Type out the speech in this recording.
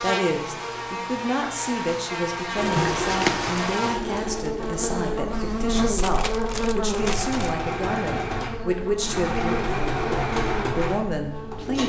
That is, he could not see that she was becoming herself, and Davy cast it aside that fictitious self, which he assumed like a garment with which to appear before her. The woman, plain